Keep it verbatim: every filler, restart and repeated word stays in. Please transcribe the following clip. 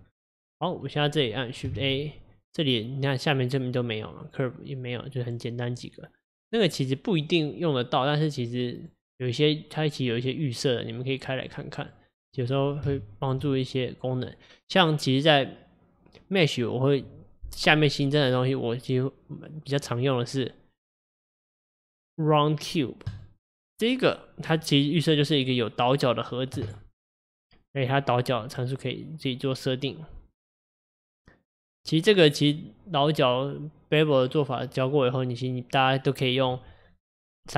好，我现在这里按 Shift A， 这里你看下面这边都没有了 ，Curve 也没有，就很简单几个。那个其实不一定用得到，但是其实有一些它其实有一些预设的，你们可以开来看看，有时候会帮助一些功能。像其实，在 Mesh 我会下面新增的东西，我其实比较常用的是 Round Cube， 这个它其实预设就是一个有倒角的盒子，所以它倒角参数可以自己做设定。其实这个其实倒角 Bevel 的做法教过以后，你其实大家都可以用